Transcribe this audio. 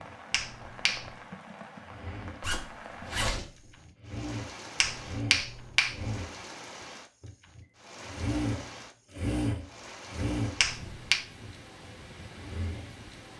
(no speech)